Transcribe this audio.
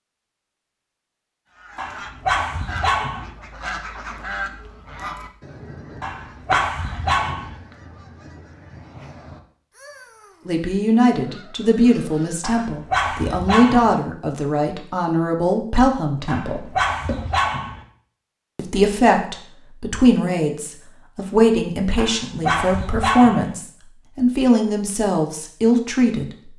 Be united to the beautiful Miss Temple, the only daughter of the Right Honorable Pelham Temple. The effect, between raids, of waiting impatiently for performance and feeling themselves ill-treated